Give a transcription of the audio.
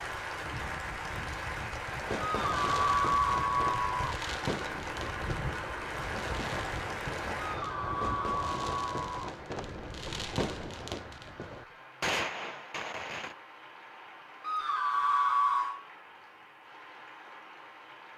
(no speech)